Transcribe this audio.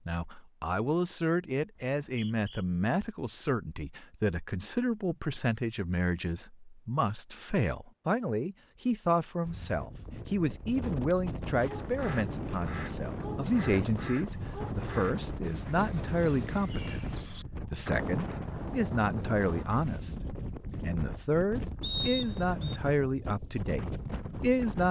Now, I will assert it as a mathematical certainty that a considerable percentage of marriages must fail. Finally, he thought for himself. He was even willing to try experiments upon himself. Of these agencies, the first is not entirely competent. The second is not entirely honest. And the third is not entirely up to date.